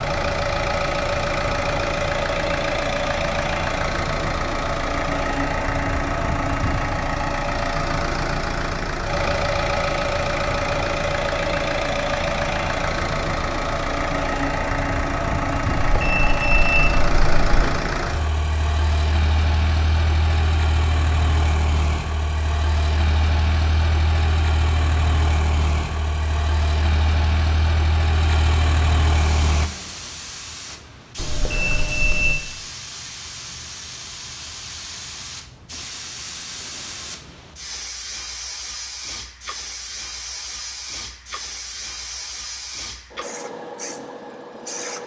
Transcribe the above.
(no speech)